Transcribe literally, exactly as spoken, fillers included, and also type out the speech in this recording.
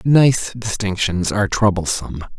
Nice distinctions are troublesome.